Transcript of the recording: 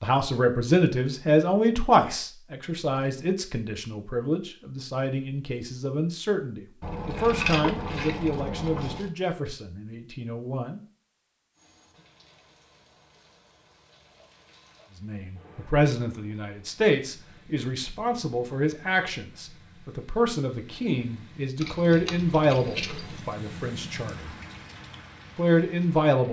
The House of Representatives has only twice exercised its conditional privilege of deciding in cases of uncertainty. The first time was at the election of Mr. Jefferson in 1801. His name. The President of the United States is responsible for his actions, but the person of the king is declared inviolable by the French charter. Declared inviolable